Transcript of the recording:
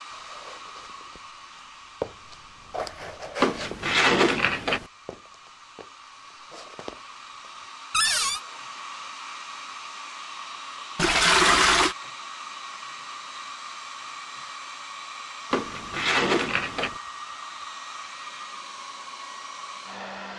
(no speech)